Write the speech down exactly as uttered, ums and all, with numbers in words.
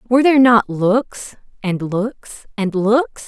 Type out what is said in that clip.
Were there not looks and looks and looks?